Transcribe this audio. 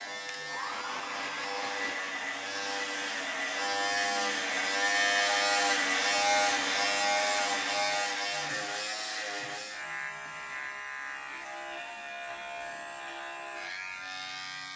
(no speech)